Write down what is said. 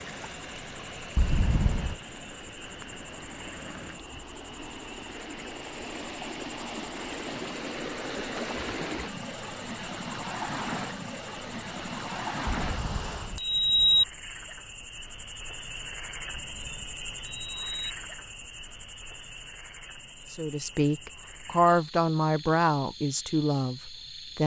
So to speak, carved on my brow is to love.